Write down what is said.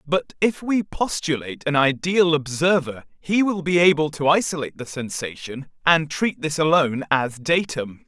But if we postulate an ideal observer, he will be able to isolate the sensation and treat this alone as datum.